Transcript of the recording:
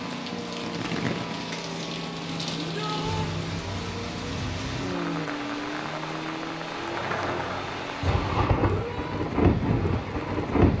(no speech)